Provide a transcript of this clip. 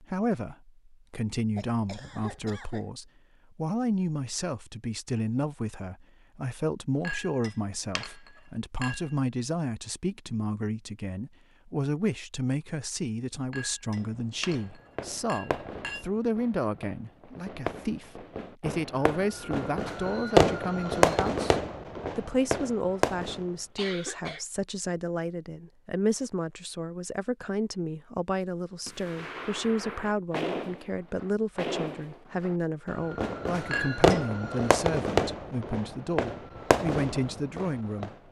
However, continued Armand after a pause, while I knew myself to be still in love with her, I felt more sure of myself, and part of my desire to speak to Marguerite again was a wish to make her see that I was stronger than she. So, through the window again, like a thief. Is it always through that door that you come into a house? The place was an old-fashioned, mysterious house, such as I delighted in, and Mrs. Montresor was ever kind to me, albeit a little stern, for she was a proud woman and cared but little for children, having none of her own. Like a companion, then a servant opened the door. We went into the drawing room,